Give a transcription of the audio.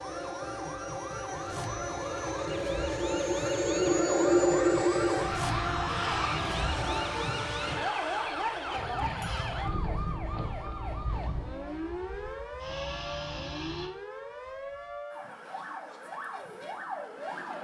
(no speech)